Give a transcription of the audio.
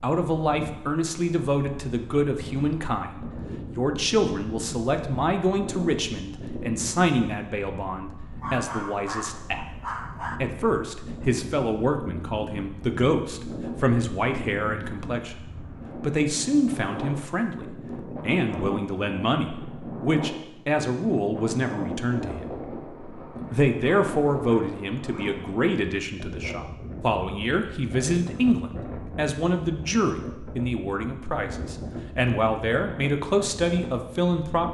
Out of a life earnestly devoted to the good of humankind, your children will select my going to Richmond and signing that bail bond as the wisest act. At first, his fellow workmen called him the Ghost from his white hair and complexion, but they soon found him friendly and willing to lend money, which, as a rule, was never returned to him. They therefore voted him to be a great addition to the shop. The following year, he visited England as one of the jury in the awarding of prizes, and while there made a close study of philanthropic